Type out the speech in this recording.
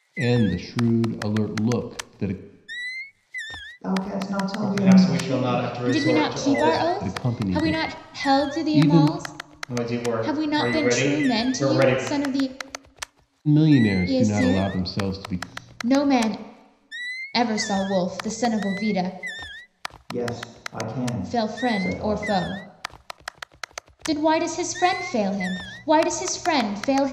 and the shrewd, alert look that perhaps we shall not have to resort to all. Did we not keep our oath? Have we not held to the walls? Have we not been true men to you, son of the... Millionaires do not allow themselves to be... No man ever saw Wolf, the son of Ovida. Yes, I can. Fail friend or foe. Then why does his friend fail him? Why does his friend fail him?